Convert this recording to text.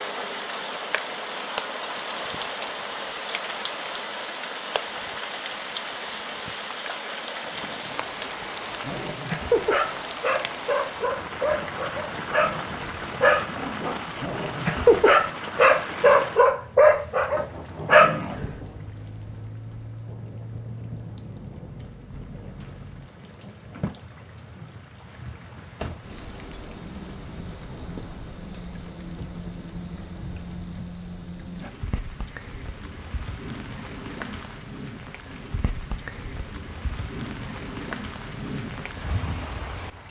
(no speech)